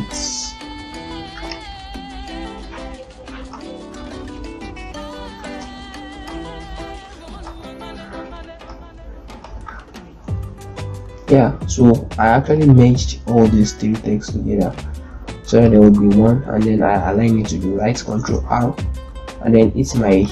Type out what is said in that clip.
Yeah, so I actually merged all these three texts together, so there would be one, and then I align it to the right, Ctrl R, and then it's my